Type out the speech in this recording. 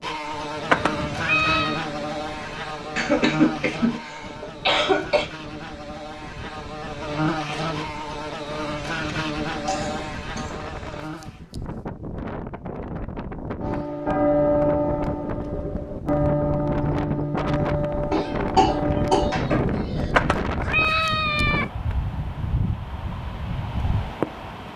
(no speech)